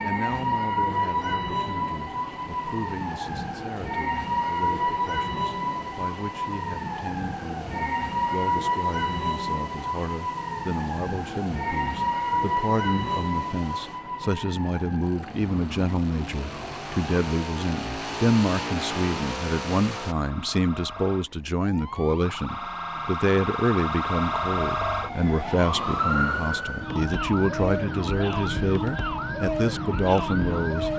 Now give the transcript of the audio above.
And now Meldor had an opportunity of proving the sincerity of those professions by which he had obtained the title well described in himself as harder than a marble chimney piece, the pardon of an offense such as might have moved even a gentle nature to deadly resentment. Denmark and Sweden had at one time seemed disposed to join the coalition, but they had early become cold and were fast becoming hostile. "That you will try to deserve his favor?" At this Godolphin rose